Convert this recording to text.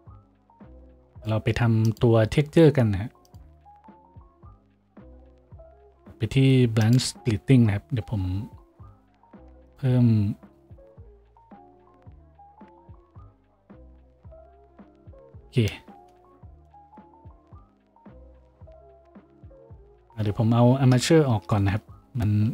เราไปทำตัว texture กันนะฮะไปที่ blend splitting นะครับเดี๋ยวผมเพิ่มโอเคเดี๋ยวผมเอา armature ออกก่อนนะครับมัน